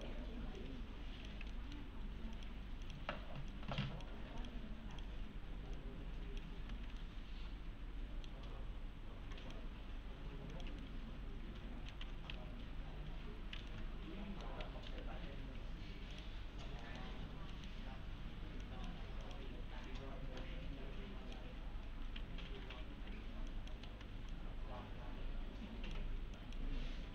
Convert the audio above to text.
(no speech)